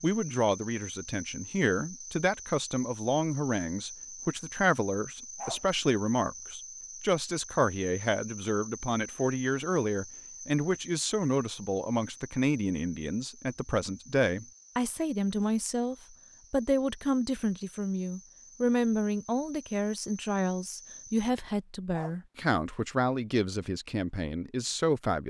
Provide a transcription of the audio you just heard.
we would draw the reader's attention here to that custom of long harangues which the traveller especially remarks, just as Cartier had observed upon it 40 years earlier, and which is so noticeable amongst the Canadian Indians at the present day. I say them to myself, but they would come differently from you, remembering all the cares and trials you have had to bear. The account which Raleigh gives of his campaign is so fabulous